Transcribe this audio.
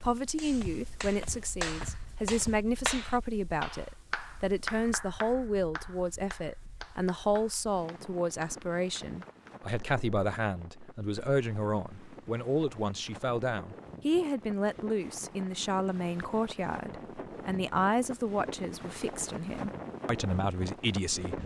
Poverty in youth, when it succeeds, has this magnificent property about it, that it turns the whole will towards effort and the whole soul towards aspiration. I had Cathy by the hand and was urging her on, when all at once she fell down. He had been let loose in the Charlemagne courtyard, and the eyes of the watchers were fixed on him. Frighten him out of his idiocy,